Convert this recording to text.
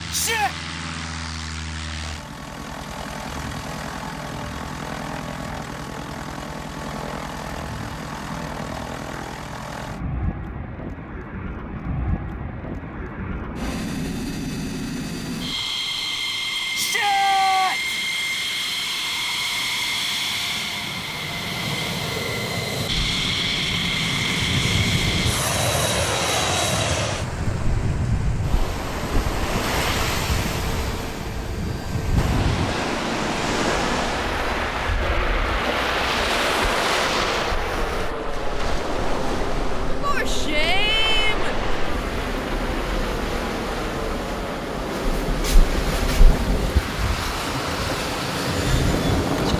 Shit!